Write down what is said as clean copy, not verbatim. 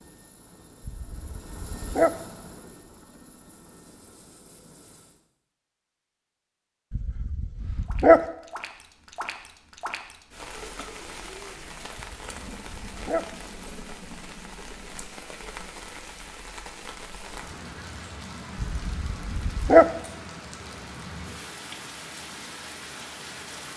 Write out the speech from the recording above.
(no speech)